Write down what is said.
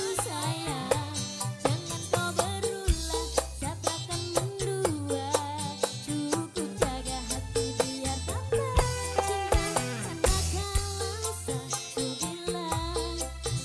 (no speech)